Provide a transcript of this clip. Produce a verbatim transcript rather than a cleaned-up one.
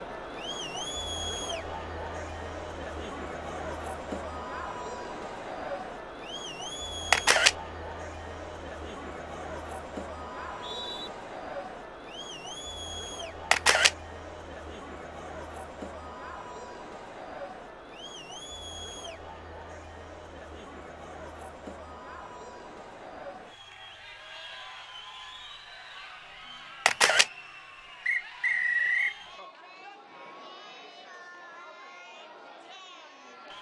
(no speech)